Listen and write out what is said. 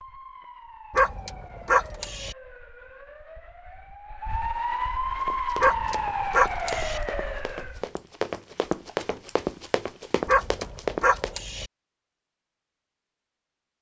(no speech)